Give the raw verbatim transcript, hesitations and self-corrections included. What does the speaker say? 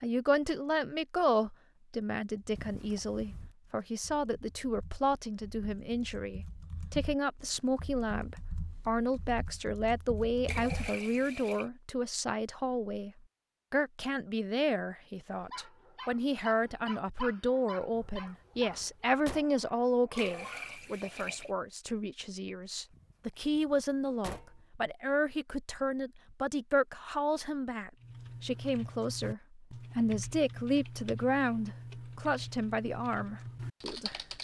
"Are you going to let me go?" demanded Dick uneasily, for he saw that the two were plotting to do him injury. Taking up the smoky lamp, Arnold Baxter led the way out of a rear door to a side hallway. "Gurk can't be there," he thought, when he heard an upper door open. "Yes, everything is all okay," were the first words to reach his ears. The key was in the lock, but ere he could turn it, Buddy Gurk hauled him back. She came closer, and as Dick leaped to the ground, clutched him by the arm.